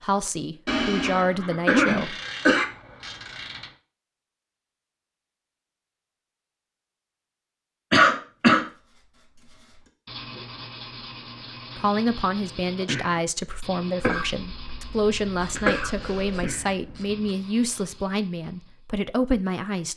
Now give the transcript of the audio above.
Halsey, who jarred the nitro. Calling upon his bandaged eyes to perform their function. Explosion last night took away my sight, made me a useless blind man, but it opened my eyes